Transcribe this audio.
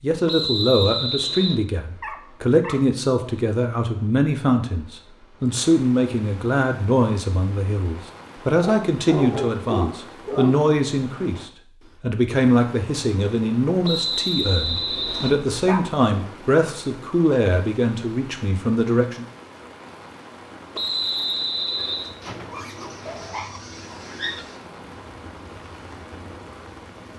Yet a little lower, and a stream began, collecting itself together out of many fountains, and soon making a glad noise among the hills. But as I continued to advance, the noise increased, and became like the hissing of an enormous tea urn, and at the same time breaths of cool air began to reach me from the direction.